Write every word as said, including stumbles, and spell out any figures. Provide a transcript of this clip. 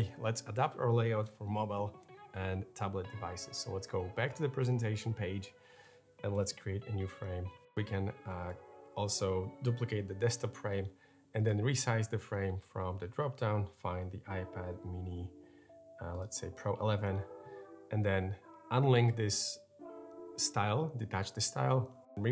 Let's adapt our layout for mobile and tablet devices. So let's go back to the presentation page and let's create a new frame. We can uh, also duplicate the desktop frame and then resize the frame from the drop-down, find the iPad mini, uh, let's say Pro eleven, and then unlink this style, detach the style,